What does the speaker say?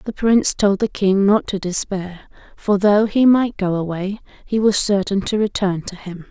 The prince told the king not to despair, for though he might go away, he was certain to return to him.